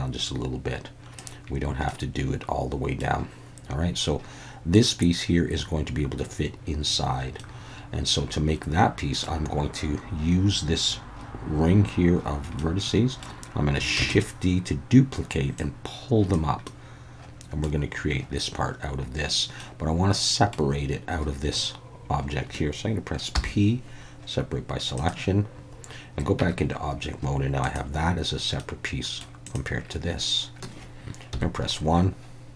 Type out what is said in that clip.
down just a little bit. We don't have to do it all the way down. All right, so this piece here is going to be able to fit inside. And so to make that piece, I'm going to use this ring here of vertices. I'm going to Shift D to duplicate and pull them up. And we're going to create this part out of this. But I want to separate it out of this object here. So I'm going to press P, separate by selection, and go back into object mode. And now I have that as a separate piece compared to this. I'm going to press 1,